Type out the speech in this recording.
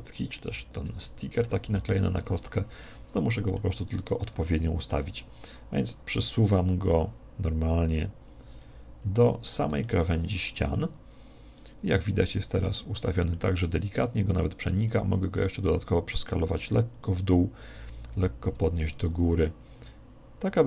czy też ten sticker taki naklejony na kostkę, to muszę go po prostu tylko odpowiednio ustawić. A więc przesuwam go normalnie do samej krawędzi ścian. Jak widać, jest teraz ustawiony tak, że delikatnie go nawet przenika. Mogę go jeszcze dodatkowo przeskalować lekko w dół, lekko podnieść do góry, tak aby